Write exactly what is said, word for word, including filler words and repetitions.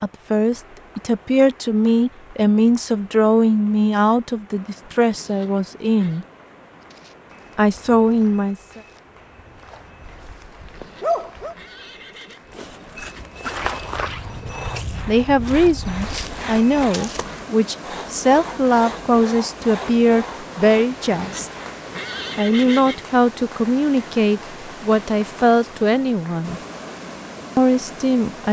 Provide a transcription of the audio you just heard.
At first, it appeared to me a means of drawing me out of the distress I was in. I saw in myself They have reasons, I know, which self-love causes to appear very just. I knew not how to communicate what I felt to anyone. More esteem I